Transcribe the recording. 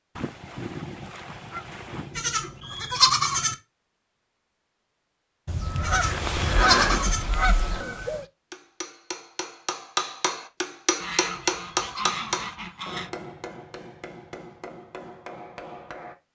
(no speech)